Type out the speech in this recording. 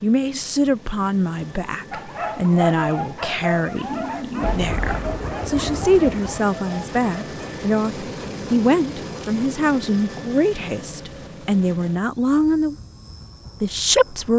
You may sit upon my back, and then I will carry you there." So she seated herself on his back, and off he went from his house in great haste. And they were not long on the ships were